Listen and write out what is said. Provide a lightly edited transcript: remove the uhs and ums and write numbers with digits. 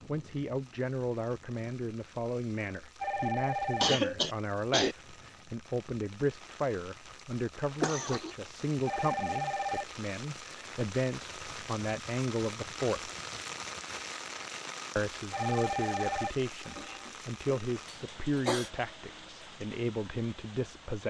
whence he outgeneraled our commander in the following manner. He massed his gunners on our left, and opened a brisk fire, under cover of which a single company, 6 men, advanced on that angle of the fort. Harris's military reputation, until his superior tactics enabled him to dispossess